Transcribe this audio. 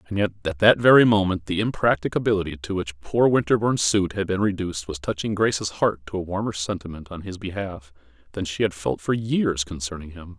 And yet, at that very moment, the impracticability to which poor Winterbourne's suit had been reduced was touching Grace's heart to a warmer sentiment on his behalf than she had felt for years concerning him.